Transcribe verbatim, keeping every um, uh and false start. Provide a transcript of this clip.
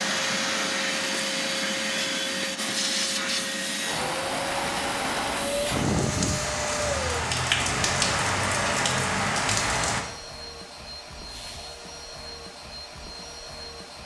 (no speech)